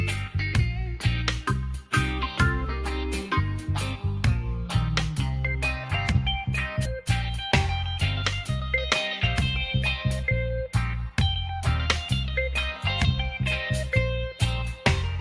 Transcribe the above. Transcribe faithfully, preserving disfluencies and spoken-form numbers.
(no speech)